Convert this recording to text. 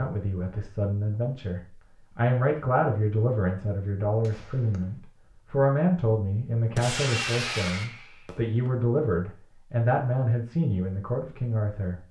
with you at this sudden adventure. I am right glad of your deliverance out of your dolorous imprisonment. For a man told me, in the castle of 4 stones, that you were delivered, and that man had seen you in the court of King Arthur.